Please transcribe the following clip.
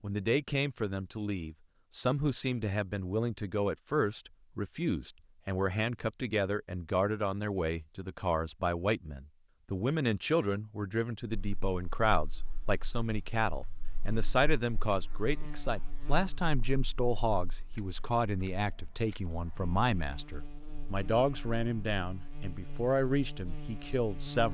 When the day came for them to leave, some who seemed to have been willing to go at first refused, and were handcuffed together and guarded on their way to the cars by white men. The women and children were driven to the depot in crowds, like so many cattle, and the sight of them caused great excitement. Last time Jim stole hogs, he was caught in the act of taking one from my master. My dogs ran him down, and before I reached him, he killed several.